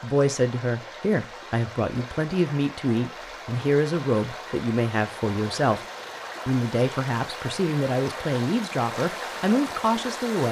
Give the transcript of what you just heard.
The boy said to her, "Here, I have brought you plenty of meat to eat, and here is a robe that you may have for yourself." During the day, perhaps, perceiving that I was playing eavesdropper, I moved cautiously away